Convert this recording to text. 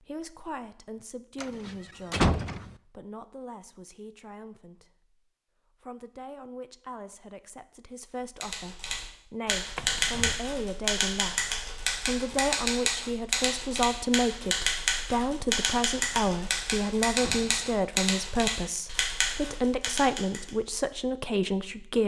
He was quiet and subdued in his joy, but not the less was he triumphant. From the day on which Alice had accepted his first offer, nay, from an earlier day than that, from the day on which he had first resolved to make it, down to the present hour, he had never been stirred from his purpose. Wit and excitement which such an occasion should give